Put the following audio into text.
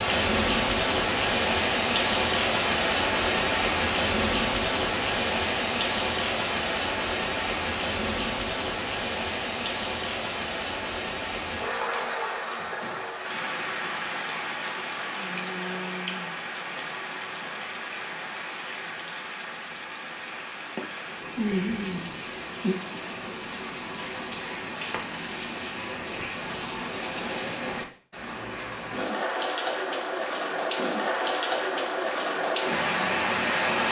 (no speech)